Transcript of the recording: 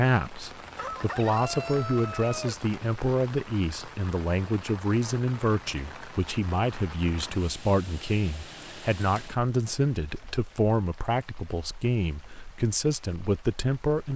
Perhaps the philosopher who addresses the Emperor of the East in the language of reason and virtue, which he might have used to a Spartan king, had not condescended to form a practicable scheme consistent with the temper and